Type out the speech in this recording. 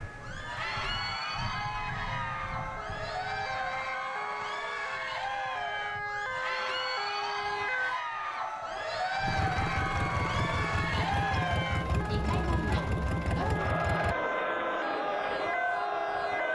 (no speech)